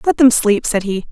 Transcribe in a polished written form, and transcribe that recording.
"Let them sleep," said he.